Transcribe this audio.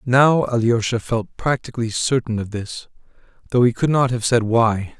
Now Alyosha felt practically certain of this, though he could not have said why.